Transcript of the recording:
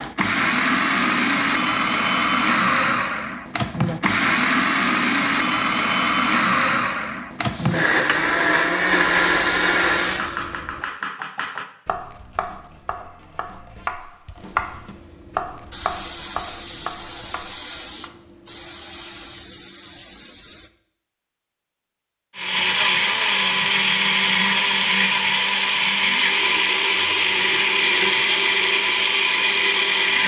(no speech)